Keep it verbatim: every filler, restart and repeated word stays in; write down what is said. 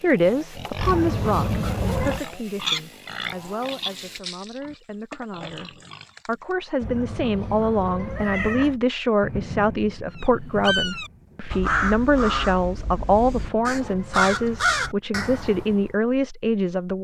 Here it is, upon this rock, in perfect condition, as well as the thermometers and the chronometer. Our course has been the same all along, and I believe this shore is southeast of Port Grouben. Feet numberless shells of all the forms and sizes which existed in the earliest ages of the world.